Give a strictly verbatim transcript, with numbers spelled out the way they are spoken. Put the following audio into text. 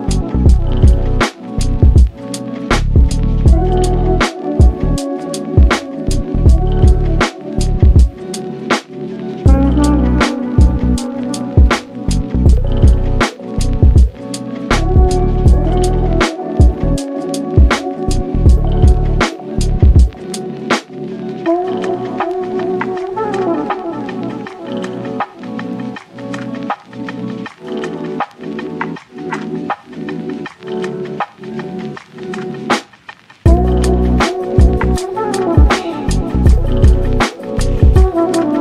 (no speech)